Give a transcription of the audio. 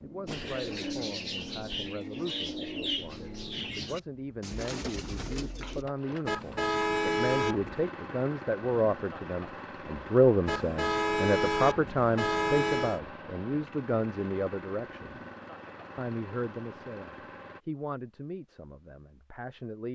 It wasn't writing poems and passing resolutions that Wolfe wanted. It wasn't even men who would refuse to put on the uniform, but men who would take the guns that were offered to them and drill themselves, and at the proper time face about and use the guns in the other direction. Time he heard them assail, he wanted to meet some of them and passionately